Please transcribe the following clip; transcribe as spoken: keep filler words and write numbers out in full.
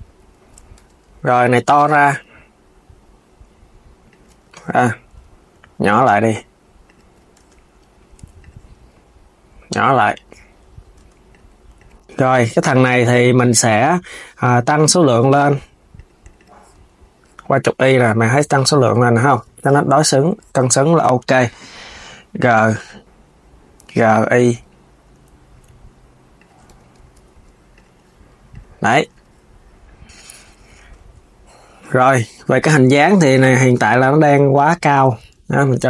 Rồi này to ra. À, nhỏ lại đi. Nhỏ lại. Rồi cái thằng này thì mình sẽ à, tăng số lượng lên. Qua trục Y nè, mày thấy tăng số lượng lên không? Cho nó đối xứng, cân xứng là ok. G, G, Y. Đấy. Rồi, về cái hình dáng thì này hiện tại là nó đang quá cao. Đó, mình cho